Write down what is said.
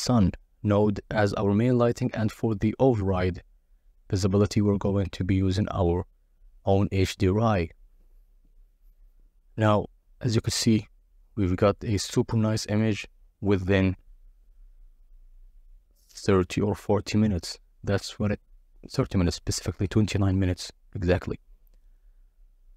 sun node as our main lighting, and for the override visibility we're going to be using our own HDRI. Now as you can see, we've got a super nice image within 30 or 40 minutes. That's what 30 minutes specifically, 29 minutes exactly.